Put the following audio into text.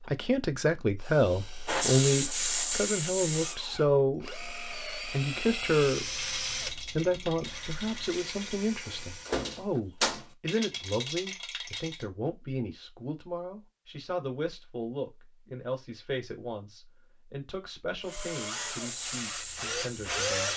I can't exactly tell, only Cousin Helen looked so... and you kissed her, and I thought perhaps it was something interesting. Oh, isn't it lovely to think there won't be any school tomorrow? She saw the wistful look in Elsie's face at once, and took special pains to be sweet and tender to her.